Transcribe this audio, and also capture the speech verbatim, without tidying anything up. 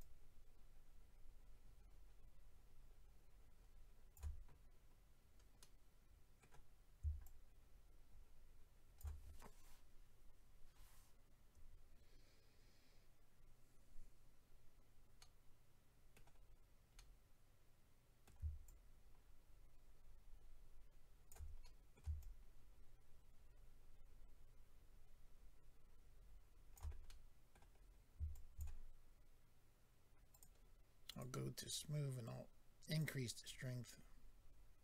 I'll go to smooth and I'll increase the strength.